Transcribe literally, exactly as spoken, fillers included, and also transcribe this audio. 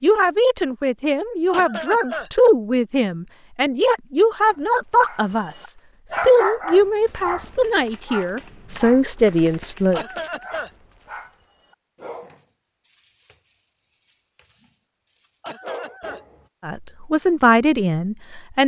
You have eaten with him, you have drunk too with him, and yet you have not thought of us. Still, you may pass the night here. So steady and slow. Was invited in, and